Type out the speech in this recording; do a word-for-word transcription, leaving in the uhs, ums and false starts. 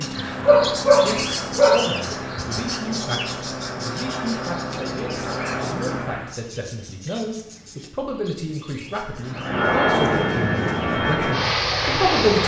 Said Sesame Seed. No, its probability increased rapidly. The probability